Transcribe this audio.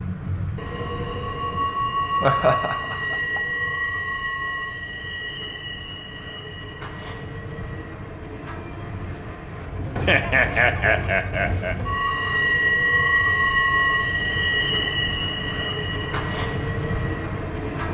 (no speech)